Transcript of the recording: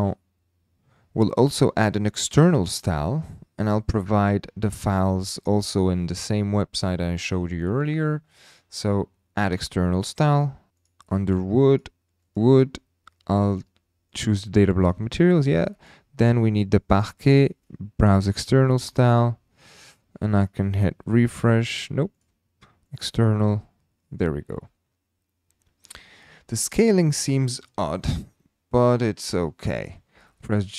We'll also add an external style, and I'll provide the files also in the same website I showed you earlier. So add external style. Under wood, I'll choose the data block materials, Then we need the parquet, browse external style, and I can hit refresh. Nope, external, there we go. The scaling seems odd, but it's okay. Press